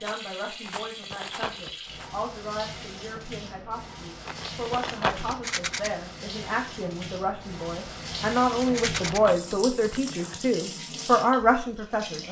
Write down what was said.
found by Russian boys without exception, all derived from European hypotheses. For what the hypothesis there is an axiom with the Russian boys, and not only with the boys, but with their teachers too. For our Russian professors